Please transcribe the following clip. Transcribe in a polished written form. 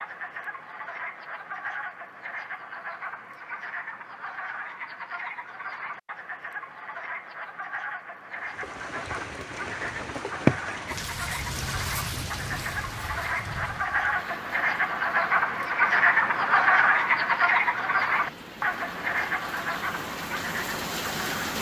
(no speech)